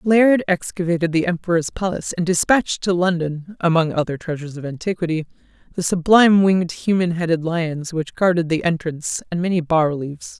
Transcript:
Layard excavated the emperor's palace and dispatched to London, among other treasures of antiquity, the sublime winged human-headed lions which guarded the entrance and many bas-reliefs.